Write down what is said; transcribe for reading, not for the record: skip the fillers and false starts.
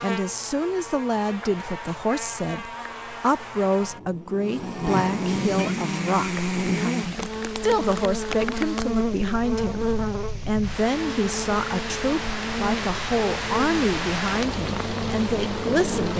and as soon as the lad did what the horse said, up rose a great black hill of rock behind him. Still the horse begged him to look behind him, and then he saw a troop like a whole army behind him, and they glistened